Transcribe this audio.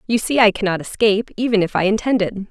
You see, I cannot escape, even if I intended.